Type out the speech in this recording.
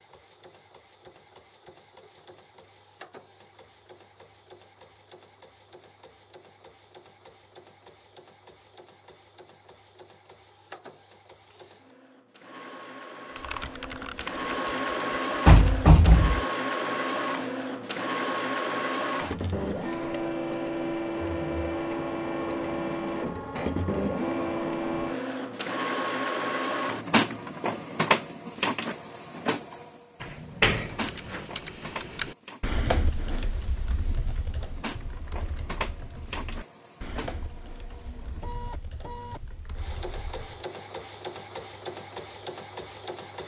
(no speech)